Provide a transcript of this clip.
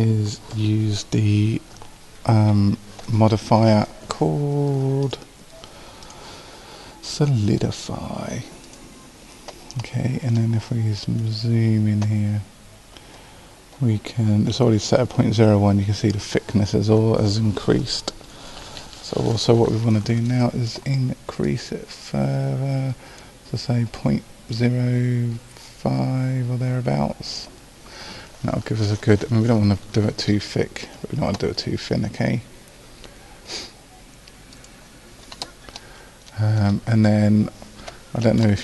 is use the modifier called solidify. Okay, and then if we zoom in here, we can, it's already set at 0.01, you can see the thickness has increased. So also what we want to do now is increase it further, so say 0.05 or thereabouts. That'll give us a good, I mean, we don't want to do it too thick, but we don't want to do it too thin, okay? And then, I don't know if